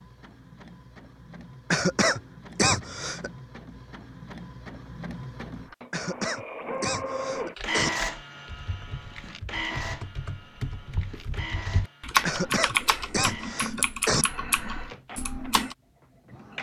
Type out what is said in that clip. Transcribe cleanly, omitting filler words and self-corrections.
(no speech)